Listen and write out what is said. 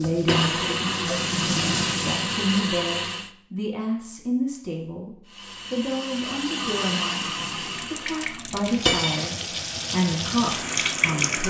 Lady sat in the bed, the ass in the stable, the dog on the doormat, the cat by the fire, and the cock on the